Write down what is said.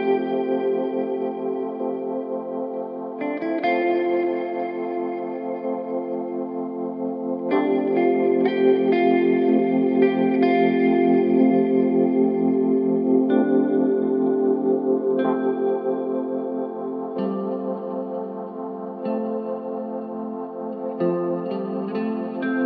(no speech)